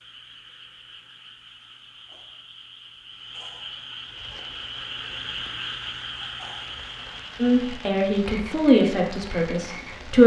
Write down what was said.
Air heat to fully affect its purpose. To